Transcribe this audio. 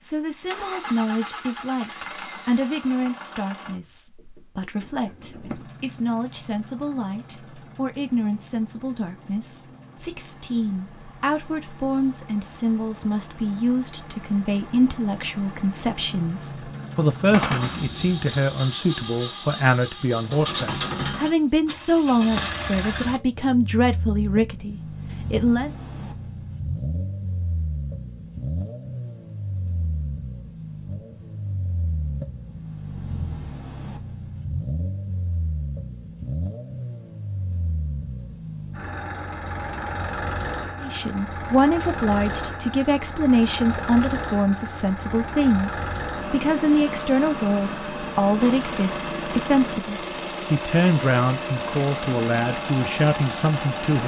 So the symbol of knowledge is light, and of ignorance darkness. But reflect, is knowledge sensible light, or ignorance sensible darkness? 16. Outward forms and symbols must be used to convey intellectual conceptions. For the first minute it seemed to her unsuitable for Anna to be on horseback. Having been so long out of service, it had become dreadfully rickety. It lent... One is obliged to give explanations under the forms of sensible things, because in the external world all that exists is sensible. She turned round and called to a lad who was shouting something to her.